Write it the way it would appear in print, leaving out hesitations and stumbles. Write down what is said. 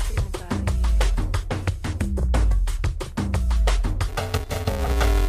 (no speech)